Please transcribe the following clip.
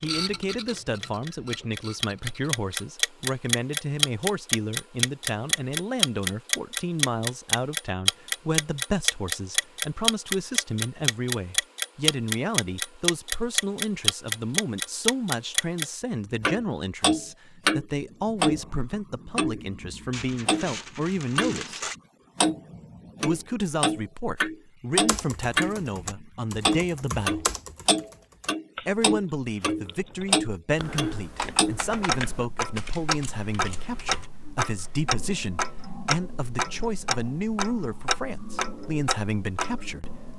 He indicated the stud farms at which Nicholas might procure horses, recommended to him a horse dealer in the town and a landowner 14 miles out of town who had the best horses, and promised to assist him in every way. Yet in reality, those personal interests of the moment so much transcend the general interests that they always prevent the public interest from being felt or even noticed. It was Kutuzov's report, written from Tataranova on the day of the battle. Everyone believed the victory to have been complete, and some even spoke of Napoleon's having been captured, of his deposition, and of the choice of a new ruler for France. Napoleon's having been captured,